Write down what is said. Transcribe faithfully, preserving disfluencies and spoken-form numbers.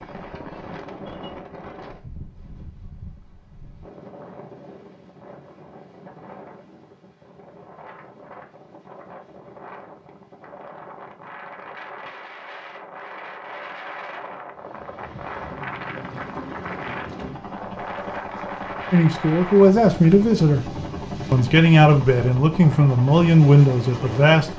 Training school, who has asked me to visit her. One's getting out of bed and looking from the mullioned windows at the vast